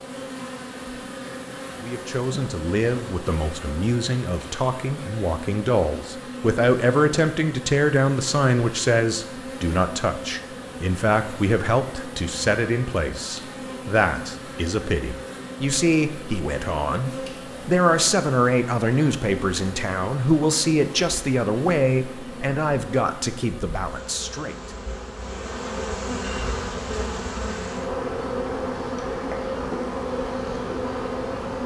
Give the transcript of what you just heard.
We have chosen to live with the most amusing of talking and walking dolls, without ever attempting to tear down the sign which says, "Do not touch." In fact, we have helped to set it in place. That is a pity. "You see," he went on, "there are 7 or 8 other newspapers in town who will see it just the other way, and I've got to keep the balance straight."